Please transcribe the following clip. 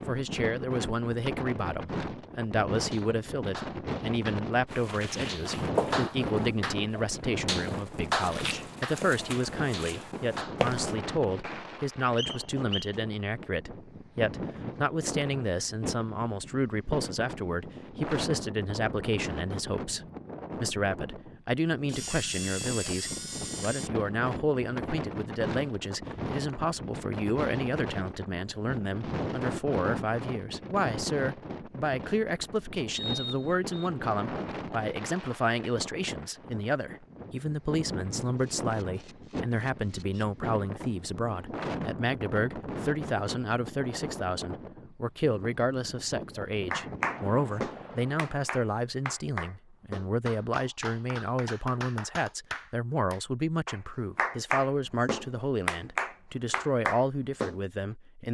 For his chair there was one with a hickory bottom, and doubtless he would have filled it, and even lapped over its edges, with equal dignity in the recitation room of Big College. At the first he was kindly, yet honestly told his knowledge was too limited and inaccurate. Yet, notwithstanding this, and some almost rude repulses afterward, he persisted in his application and his hopes. Mr. Rapid, I do not mean to question your abilities, but if you are now wholly unacquainted with the dead languages, it is impossible for you or any other talented man to learn them under 4 or 5 years. Why, sir, by clear explications of the words in one column, by exemplifying illustrations in the other. Even the policemen slumbered slyly, and there happened to be no prowling thieves abroad. At Magdeburg, 30,000 out of 36,000 were killed regardless of sex or age. Moreover, they now passed their lives in stealing, and were they obliged to remain always upon women's hats, their morals would be much improved. His followers marched to the Holy Land, to destroy all who differed with them in